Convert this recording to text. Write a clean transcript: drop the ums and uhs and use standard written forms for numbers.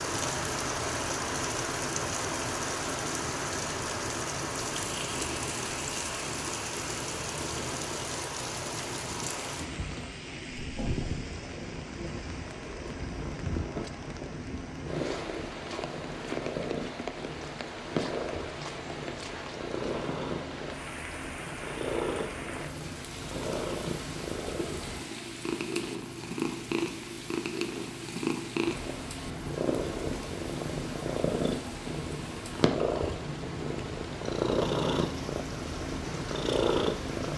(no speech)